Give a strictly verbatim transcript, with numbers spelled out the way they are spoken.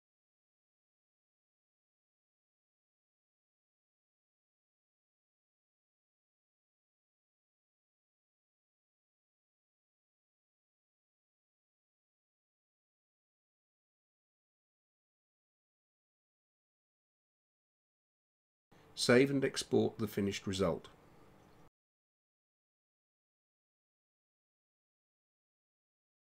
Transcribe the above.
Save and export the finished result.